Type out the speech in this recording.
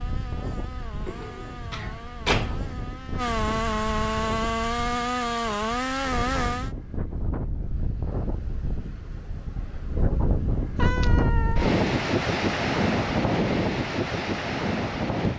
(no speech)